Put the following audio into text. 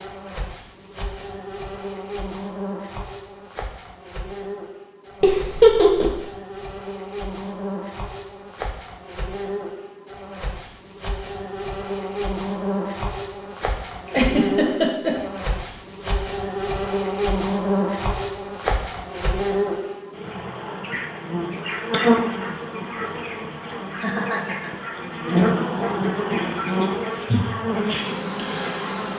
(no speech)